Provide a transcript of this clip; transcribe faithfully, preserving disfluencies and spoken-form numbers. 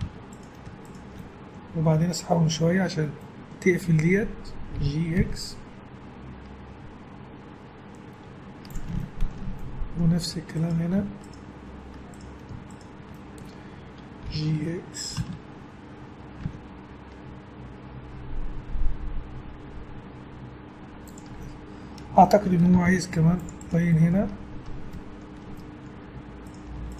وبعدين اسحبهم شوية عشان تقفل ديت جي اكس، ونفس الكلام هنا جي اكس. اعتقد ان هو عايز كمان لاين هنا